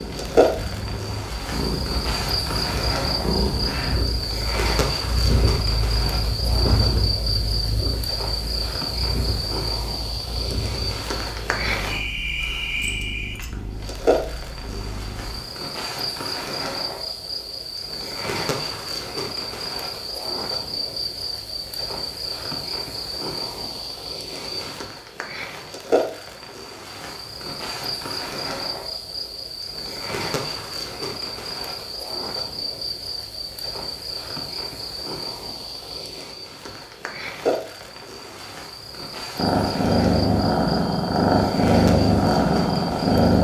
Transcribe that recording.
(no speech)